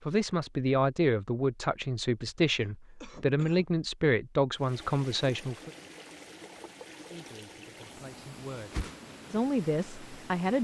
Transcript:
For this must be the idea of the wood-touching superstition that a malignant spirit dogs one's conversational foot. Eagerly for the complacent word. It's only this. I had a